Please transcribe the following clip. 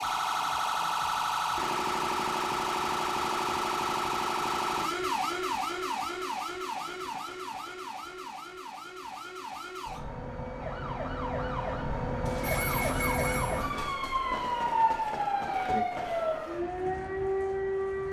(no speech)